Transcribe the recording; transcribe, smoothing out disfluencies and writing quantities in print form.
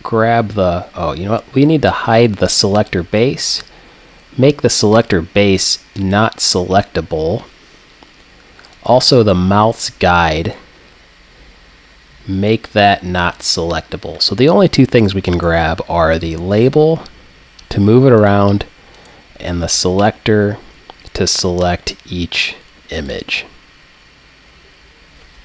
grab the, oh, you know what? We need to hide the selector base. Make the selector base not selectable. Also the mouth's guide, make that not selectable. So the only two things we can grab are the label to move it around and the selector to select each image.